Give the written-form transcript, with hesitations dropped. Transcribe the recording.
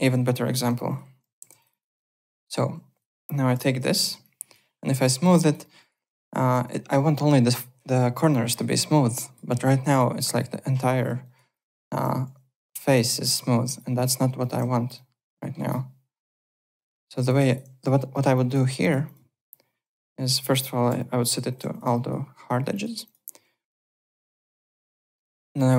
even better example. So now I take this, and if I smooth it, I want only the corners to be smooth, but right now it's like the entire face is smooth, and that's not what I want right now. So what I would do here is, first of all, I would set it to all the hard edges. And then